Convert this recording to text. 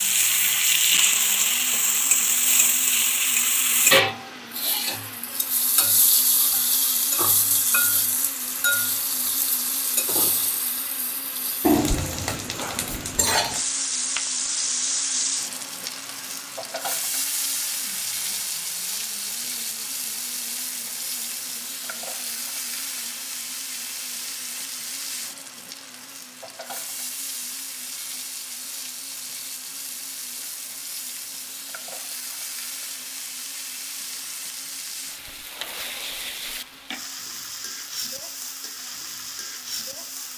(no speech)